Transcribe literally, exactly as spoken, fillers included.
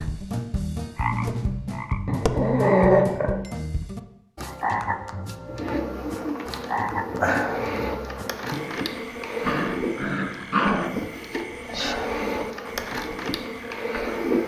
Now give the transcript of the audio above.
(no speech)